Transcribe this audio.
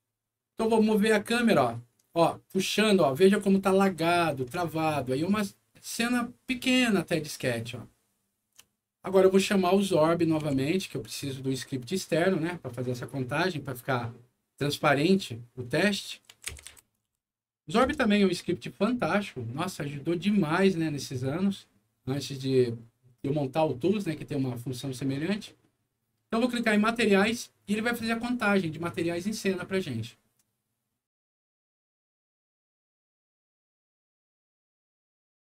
Então, vou mover a câmera, ó, puxando, ó, veja como tá lagado, travado. Aí uma cena pequena até de sketch, ó. Agora eu vou chamar o Zorb novamente, que eu preciso do script externo, né, para fazer essa contagem, para ficar transparente o teste. O Zorb também é um script fantástico. Nossa, ajudou demais, né, nesses anos, antes de eu montar o Tools, né, que tem uma função semelhante. Então eu vou clicar em materiais e ele vai fazer a contagem de materiais em cena pra gente.